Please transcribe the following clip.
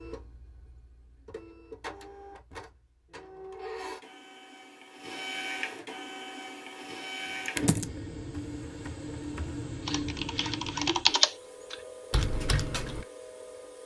(no speech)